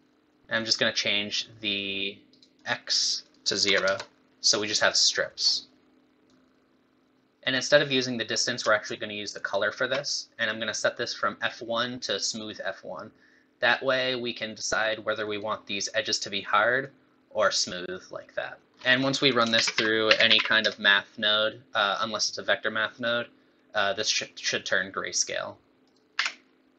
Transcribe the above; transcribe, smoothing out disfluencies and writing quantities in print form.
And I'm just going to change the x to 0, so we just have strips. And instead of using the distance, we're actually going to use the color for this, and I'm going to set this from F1 to smooth F1. That way we can decide whether we want these edges to be hard or smooth like that. And once we run this through any kind of math node, unless it's a vector math node, this should turn grayscale.